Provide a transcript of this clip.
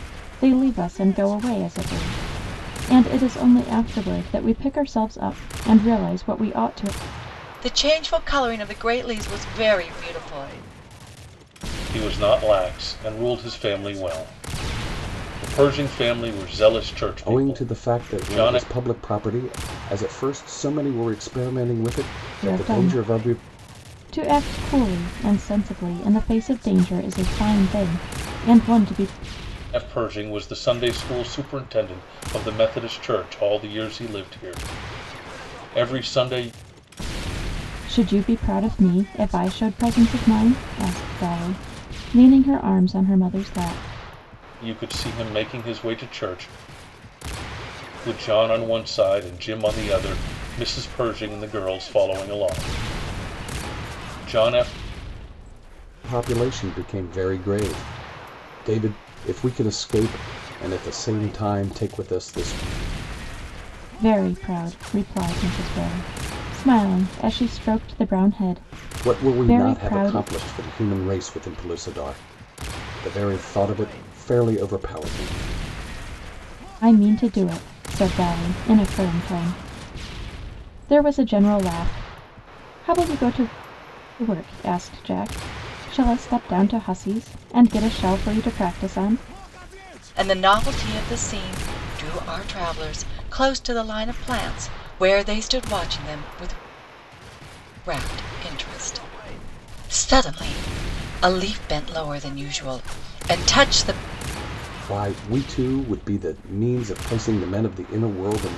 They leave us and go away, as it were. And it is only afterward that we pick ourselves up and realize what we ought to. The changeful coloring of the great leaves was very beautiful. He was not lax and ruled his family well. The Pershing family were zealous church people. Owing to the fact that land was public property, as at first so many were experimenting with it, that the danger of every... To act coolly and sensibly in the face of danger is a fine thing, and one to be... F. Pershing was the Sunday school superintendent of the Methodist Church all the years he lived here. Every Sunday... Should you be proud of me if I showed presence of mind? Asked Dolly, leaning her arms on her mother's lap. You could see him making his way to church, with John on one side and Jim on the other, Mrs. Pershing and the girls following along. John F. Population became very grave. David, if we can escape and at the same time take with us this... Very proud, replied Mrs. Ware, smiling as she stroked the brown head. What will we not have accomplished for the human race within Pellucidar? The very thought of it fairly overpowered me. I mean to do it, said Dolly in a firm tone. There was a general laugh. How will you go to work? Asked Jack. Shall I step down to Hussey's and get a shell for you to practice on? And the novelty of the scene drew our travelers close to the line of plants, where they stood watching them with rapt interest. Suddenly, a leaf bent lower than usual and touched the... Why, we too would be the means of placing the men of the inner world in...